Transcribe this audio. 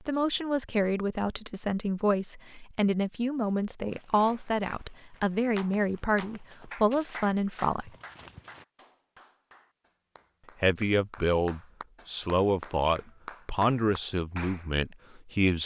The motion was carried without a dissenting voice, and in a few moments they all set out, a very merry party, full of fun and frolic. Heavy of build, slow of thought, ponderous of movement, he is